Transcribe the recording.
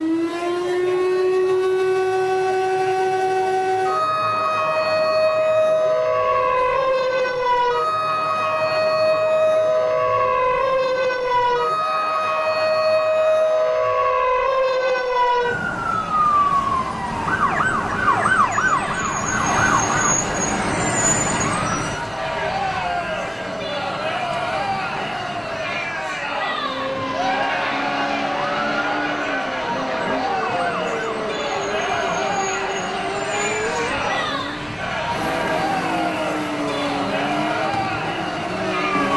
(no speech)